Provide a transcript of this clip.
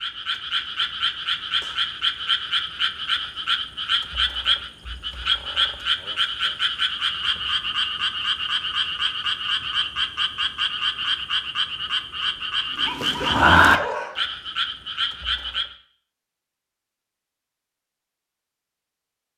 (no speech)